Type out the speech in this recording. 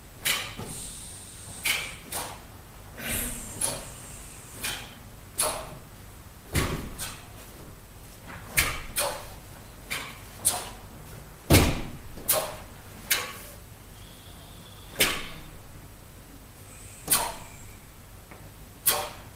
(no speech)